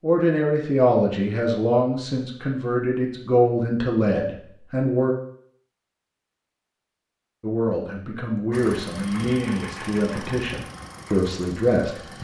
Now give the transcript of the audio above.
Ordinary theology has long since converted its gold into lead, and the world have become wearisome and meaningless through repetition, grossly dressed,